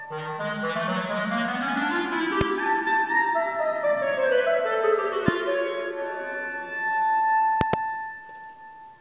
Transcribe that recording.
(no speech)